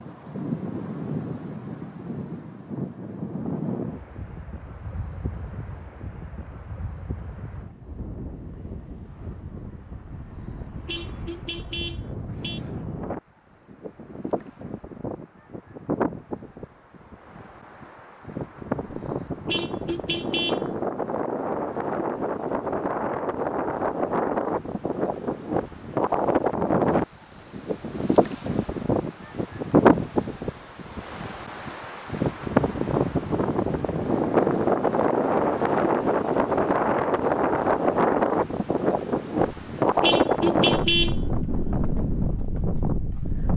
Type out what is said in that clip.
(no speech)